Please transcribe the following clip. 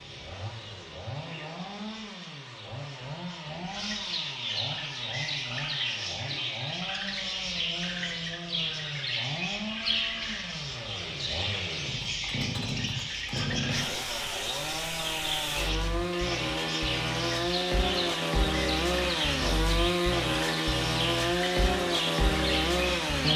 (no speech)